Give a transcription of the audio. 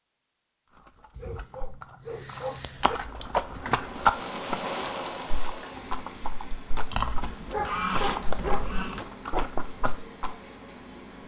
(no speech)